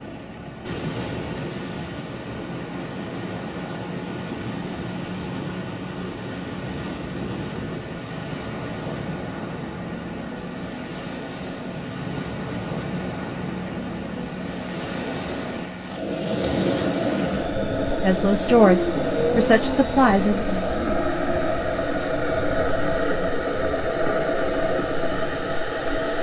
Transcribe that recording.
Teslo stores for such supplies as